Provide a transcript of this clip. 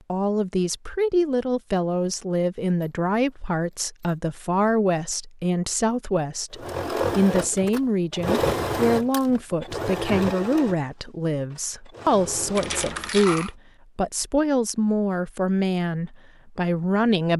All of these pretty little fellows live in the dry parts of the far west and southwest, in the same region where Longfoot the kangaroo rat lives. All sorts of food, but spoils more for man by running